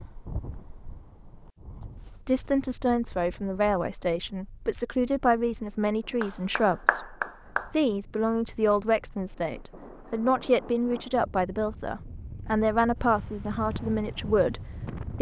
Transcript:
Distant a stone's throw from the railway station, but secluded by reason of many trees and shrubs. These, belonging to the old Rexton estate, had not yet been rooted up by the builder, and there ran a path through the heart of the miniature wood,